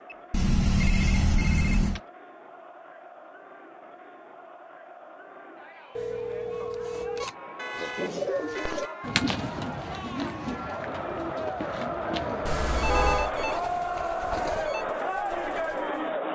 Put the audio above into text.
(no speech)